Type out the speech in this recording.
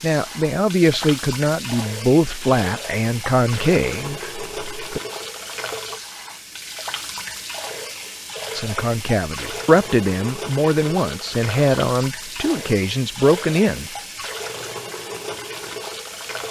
Now, they obviously could not be both flat and concave. And concavity. Erupted in more than once and had on 2 occasions broken in.